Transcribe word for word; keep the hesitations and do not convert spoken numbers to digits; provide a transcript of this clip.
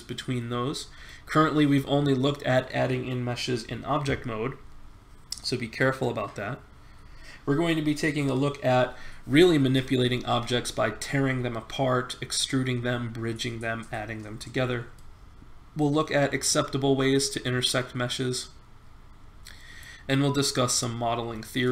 between those. Currently, we've only looked at adding in meshes in object mode, so be careful about that. We're going to be taking a look at really manipulating objects by tearing them apart, extruding them, bridging them, adding them together. We'll look at acceptable ways to intersect meshes, and we'll discuss some modeling theory.